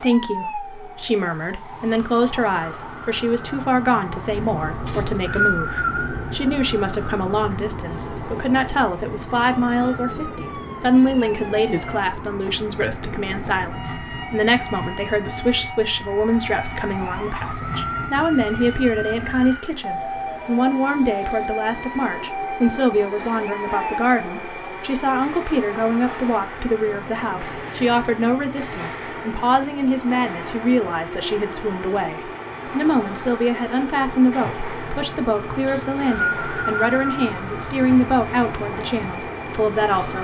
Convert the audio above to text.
"Thank you," she murmured, and then closed her eyes, for she was too far gone to say more, or to make a move. She knew she must have come a long distance, but could not tell if it was 5 miles or 50. Suddenly Link had laid his clasp on Lucian's wrist to command silence, and the next moment they heard the swish-swish of a woman's dress coming along the passage. Now and then he appeared at Aunt Connie's kitchen, and one warm day toward the last of March, when Sylvia was wandering about the garden, she saw Uncle Peter going up the walk to the rear of the house. She offered no resistance, and pausing in his madness he realized that she had swooned away. In a moment Sylvia had unfastened the rope, pushed the boat clear of the landing, and rudder in hand was steering the boat out toward the channel. Full of that also,